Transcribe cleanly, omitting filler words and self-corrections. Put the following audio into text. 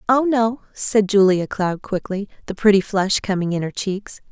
"Oh, no," said Julia Cloud quickly, the pretty flush coming in her cheeks.